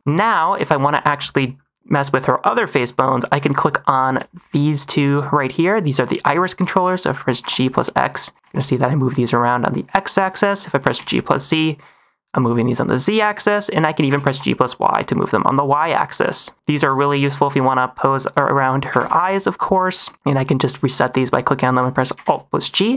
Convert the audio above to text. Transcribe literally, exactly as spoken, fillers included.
Now, if I want to actually mess with her other face bones, I can click on these two right here. These are the iris controllers. So if I press G plus X, you're going to see that I move these around on the X axis. If I press G plus Z, I'm moving these on the Z axis, and I can even press G plus Y to move them on the Y axis. These are really useful if you want to pose around her eyes, of course, and I can just reset these by clicking on them and press Alt plus G.